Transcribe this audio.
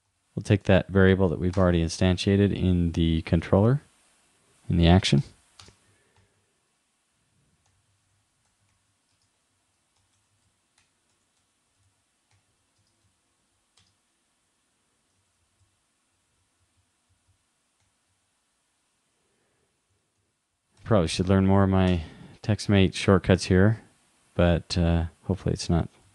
We'll take that variable that we've already instantiated in the controller, in the action. Probably should learn more of my TextMate shortcuts here, but hopefully it's not